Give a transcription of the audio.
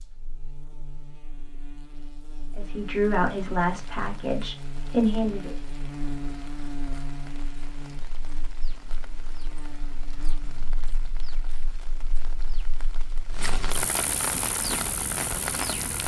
as he drew out his last package and handed it.